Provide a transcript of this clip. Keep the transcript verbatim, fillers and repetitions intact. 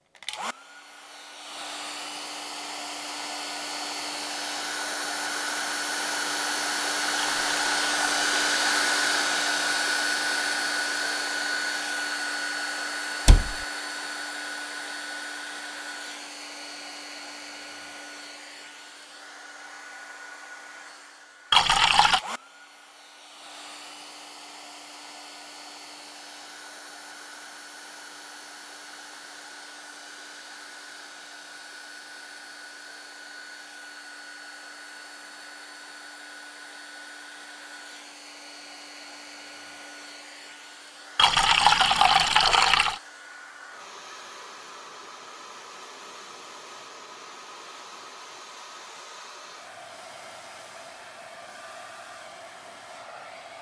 (no speech)